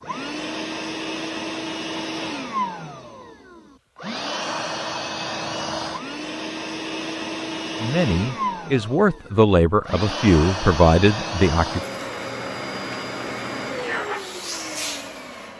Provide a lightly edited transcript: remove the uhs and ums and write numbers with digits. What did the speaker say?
Many is worth the labor of a few, provided the occupation.